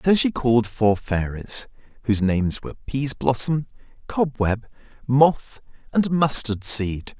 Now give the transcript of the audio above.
Then she called 4 fairies, whose names were Peaseblossom, Cobweb, Moth, and Mustard Seed.